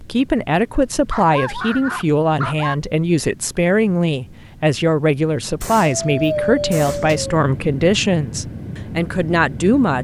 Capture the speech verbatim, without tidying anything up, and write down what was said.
Keep an adequate supply of heating fuel on hand and use it sparingly, as your regular supplies may be curtailed by storm conditions and could not do much